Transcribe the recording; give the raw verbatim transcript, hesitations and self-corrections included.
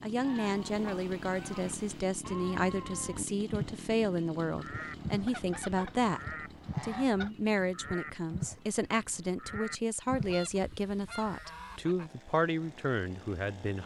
A young man generally regards it as his destiny either to succeed or to fail in the world, and he thinks about that. To him, marriage, when it comes, is an accident to which he has hardly as yet given a thought. Two of the party returned who had been